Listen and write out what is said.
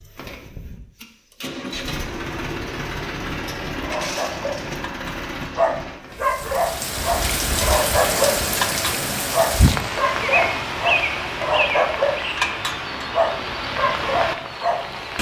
(no speech)